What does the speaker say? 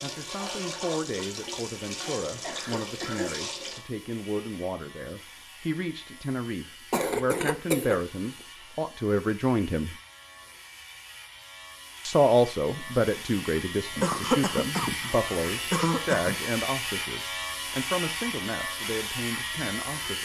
After stopping 4 days at Fuerteventura, one of the Canaries, to take in wood and water there, he reached Tenerife, where Captain Brereton ought to have rejoined him. Saw also, but at too great a distance to shoot them, buffaloes, stag, and ostriches, and from a single nest they obtained 10 ostriches.